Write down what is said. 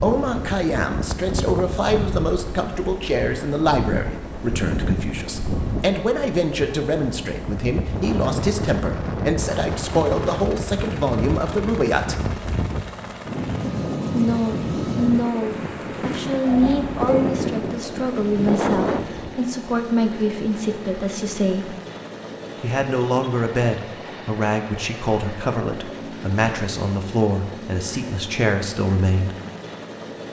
Omar Khayyam stretched over 5 of the most comfortable chairs in the library, returned Confucius. And when I ventured to remonstrate with him, he lost his temper and said I'd spoiled the whole 2nd volume of the Rubaiyat. No. I shall need all my strength to struggle with myself and support my grief in secret, as you say. He had no longer a bed, a rag which she called her coverlet, a mattress on the floor, and a seatless chair still remained.